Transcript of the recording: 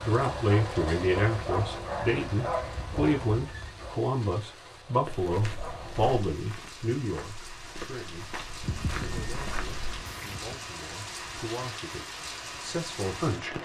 Rapley for Indianapolis, Dayton, Cleveland, Columbus, Buffalo, Albany, New York, Trenton, Baltimore, Washington, Cecil Hunch.